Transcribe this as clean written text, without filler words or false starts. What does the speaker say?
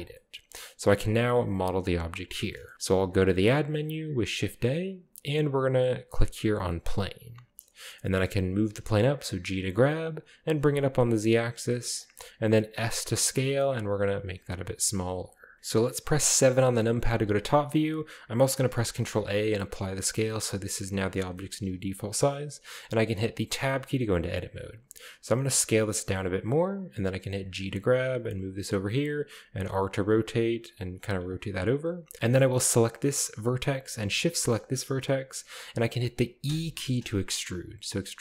So I can now model the object here. So I'll go to the add menu with Shift-A, and we're gonna click here on plane. And then I can move the plane up, so G to grab, and bring it up on the Z-axis, and then S to scale, and we're gonna make that a bit smaller. So let's press 7 on the numpad to go to top view. I'm also gonna press Ctrl-A and apply the scale, so this is now the object's new default size, and I can hit the tab key to go into edit mode. So I'm gonna scale this down a bit more, and then I can hit G to grab and move this over here, and R to rotate, and kind of rotate that over. And then I will select this vertex and shift select this vertex, and I can hit the E key to extrude. So